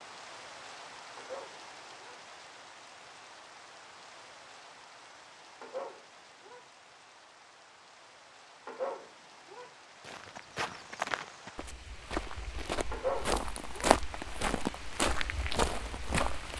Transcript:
(no speech)